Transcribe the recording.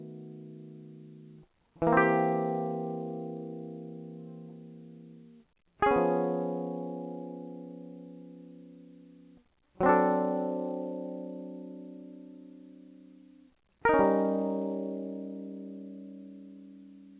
(no speech)